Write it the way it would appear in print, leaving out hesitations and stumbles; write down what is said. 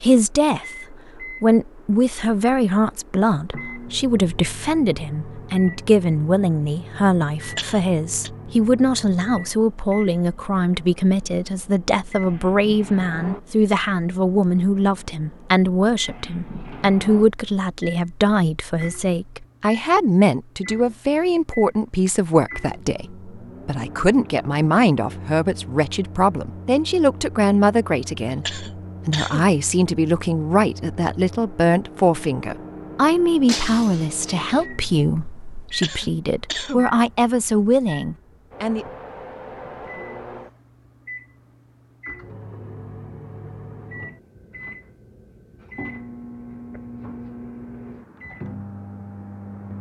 His death, when, with her very heart's blood, she would have defended him and given willingly her life for his. He would not allow so appalling a crime to be committed as the death of a brave man through the hand of a woman who loved him and worshipped him, and who would gladly have died for his sake. I had meant to do a very important piece of work that day, but I couldn't get my mind off Herbert's wretched problem. Then she looked at Grandmother Great again, and her eyes seemed to be looking right at that little burnt forefinger. I may be powerless to help you, she pleaded, were I ever so willing. And